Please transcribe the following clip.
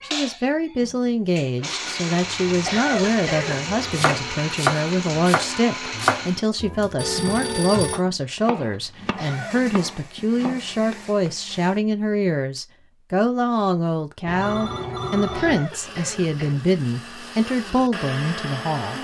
She was very busily engaged, so that she was not aware that her husband was approaching her with a large stick, until she felt a smart blow across her shoulders, and heard his peculiar sharp voice shouting in her ears, "Go long, old cow!" And the prince, as he had been bidden, entered boldly into the hall.